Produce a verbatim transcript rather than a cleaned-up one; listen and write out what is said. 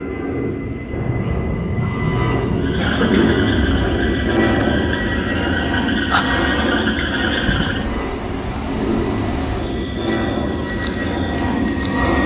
(no speech)